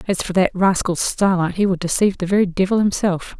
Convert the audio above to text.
As for that rascal Starlight, he will deceive the very devil himself.